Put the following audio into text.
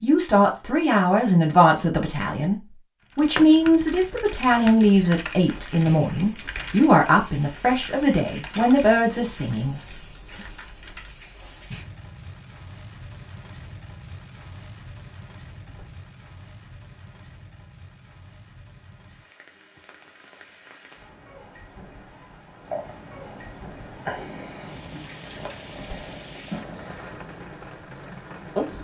You start 3 hours in advance of the battalion, which means that if the battalion leaves at 8 in the morning, you are up in the fresh of the day when the birds are singing.